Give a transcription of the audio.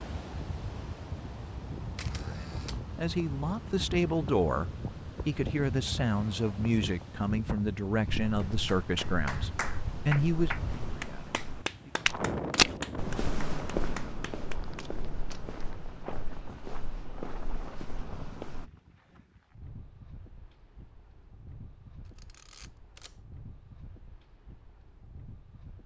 As he locked the stable door, he could hear the sounds of music coming from the direction of the circus grounds, and he was angry at it.